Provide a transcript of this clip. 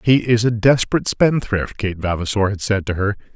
"He is a desperate spendthrift," Kate Vavasor had said to her.